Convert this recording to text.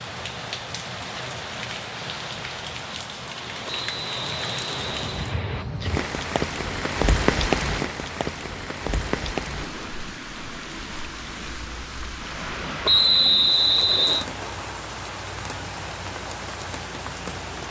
(no speech)